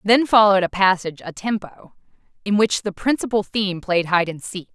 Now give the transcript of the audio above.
Then followed a passage a tempo, in which the principal theme played hide-and-seek.